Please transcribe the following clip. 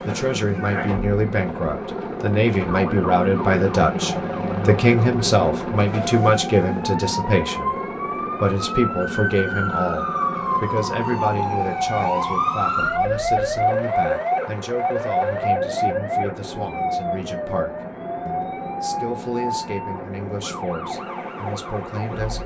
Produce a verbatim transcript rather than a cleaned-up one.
The treasury might be nearly bankrupt. The navy might be routed by the Dutch. The king himself might be too much given to dissipation. But his people forgave him all, because everybody knew that Charles would clap an honest citizen on the back and joke with all who came to see him feed the swans in Regent Park. Skillfully escaping an English force, he was proclaimed as